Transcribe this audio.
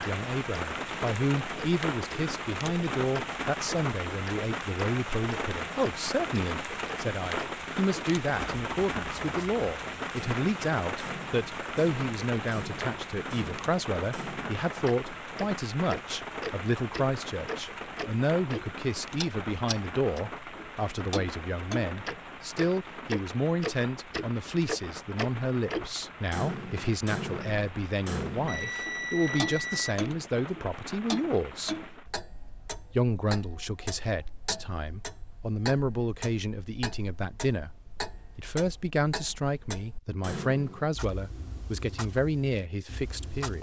young Abraham, by whom Eva was kissed behind the door that Sunday when we ate the roly-poly pudding. "Oh, certainly," said I. "He must do that in accordance with the law." It had leaked out that, though he was no doubt attached to Eva Crasweller, he had thought quite as much of Little Christchurch, and though he could kiss Eva behind the door, after the ways of young men, still he was more intent on the fleeces than on her lips. Now, if his natural heir be then your wife, it will be just the same as though the property were yours. Young Grundle shook his head. This time, on the memorable occasion of the eating of that dinner, it first began to strike me that my friend Crasweller was getting very near his Fixed Period.